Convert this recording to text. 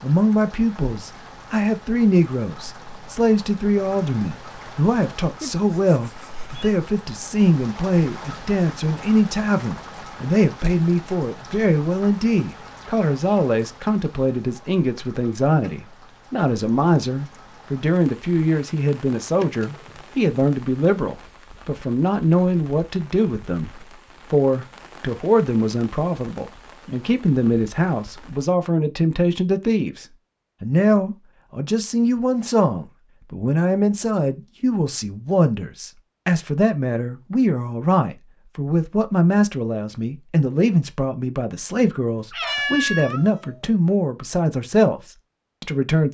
Among my pupils I have 3 Negroes, slaves to 3 aldermen, who I have taught so well that they are fit to sing and play at dance or in any tavern, and they have paid me for it very well indeed." Carrizales contemplated his ingots with anxiety, not as a miser, for during the few years he had been a soldier he had learned to be liberal, but from not knowing what to do with them, for to hoard them was unprofitable, and keeping them in his house was offering a temptation to thieves. "And now I'll just sing you one song, but when I am inside you will see wonders. As for that matter, we are all right, for with what my master allows me, and the leavings brought me by the slave girls, we should have enough for 2 more besides ourselves," returned